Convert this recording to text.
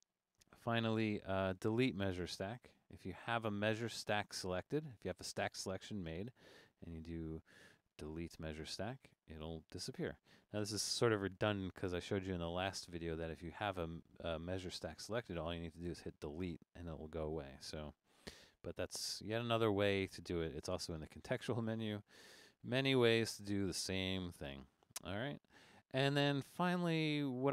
Finally, delete measure stack. If you have a measure stack selected, if you have a stack selection made, and you do delete measure stack, it'll disappear. Now this is sort of redundant because I showed you in the last video that if you have a measure stack selected, all you need to do is hit delete and it will go away. So, but that's yet another way to do it. It's also in the contextual menu. Many ways to do the same thing. All right. And then finally, what